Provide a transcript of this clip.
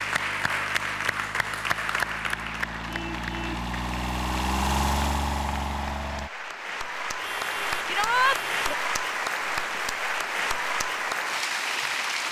(no speech)